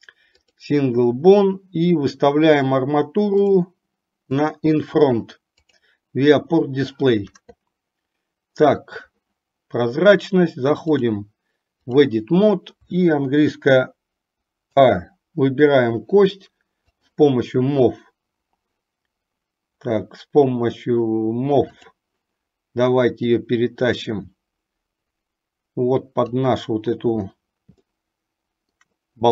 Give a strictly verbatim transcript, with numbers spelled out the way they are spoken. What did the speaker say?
Single bone и выставляем арматуру на in-front viewport display. Так, прозрачность, заходим в Edit Mode и английская А. Выбираем кость с помощью мов. Так, с помощью мов давайте ее перетащим вот под нашу вот эту